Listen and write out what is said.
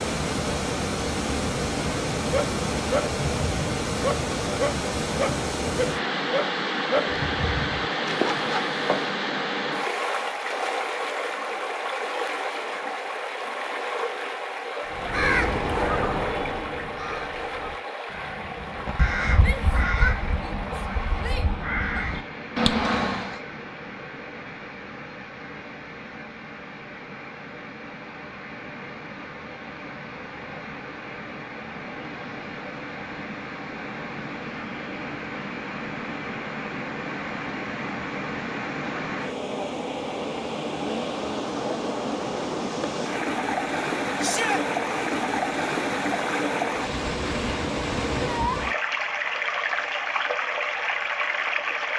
(no speech)